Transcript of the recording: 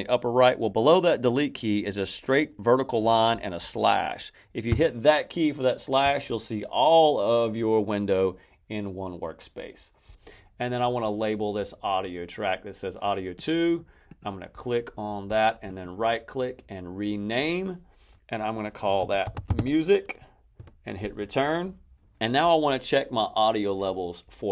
upper right. Well, below that delete key is a straight vertical line and a slash. If you hit that key for that slash, you'll see all of your window in one workspace. And then I want to label this audio track that says audio 2. I'm going to click on that and then right click and rename. And I'm going to call that music and hit return. And now I want to check my audio levels for